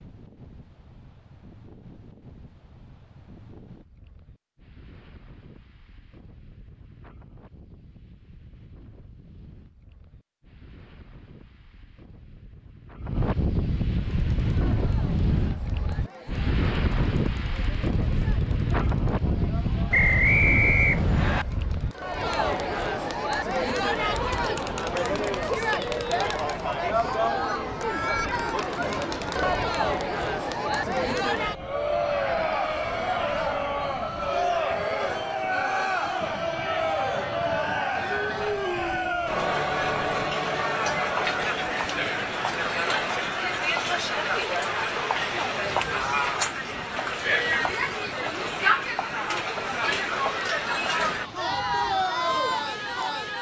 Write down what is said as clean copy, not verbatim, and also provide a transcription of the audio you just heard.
(no speech)